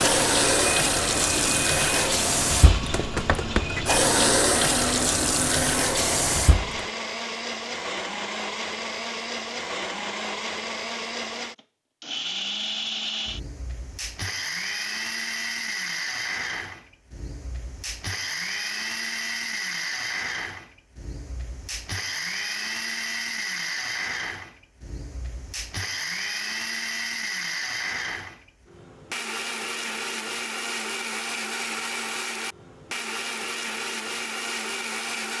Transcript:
(no speech)